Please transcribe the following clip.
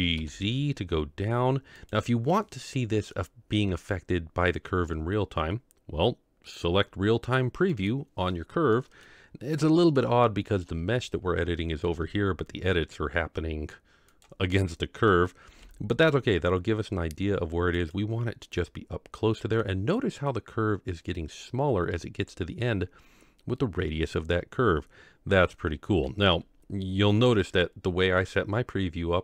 GZ to go down. Now, if you want to see this being affected by the curve in real time, well, select real-time preview on your curve. It's a little bit odd because the mesh that we're editing is over here, but the edits are happening against the curve. But that's okay. That'll give us an idea of where it is. We want it to just be up close to there. And notice how the curve is getting smaller as it gets to the end with the radius of that curve. That's pretty cool. Now, you'll notice that the way I set my preview up